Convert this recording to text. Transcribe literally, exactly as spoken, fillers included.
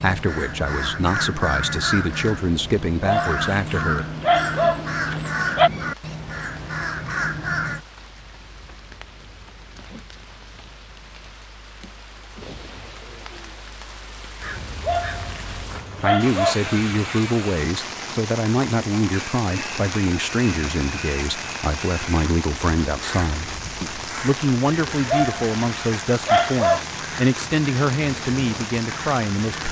after which I was not surprised to see the children skipping backwards after her. I knew, said he, your frugal ways, so that I might not wound your pride by bringing strangers in to gaze, I've left my legal friend outside. Looking wonderfully beautiful amongst those dusky forms, and extending her hands to me, began to cry in the most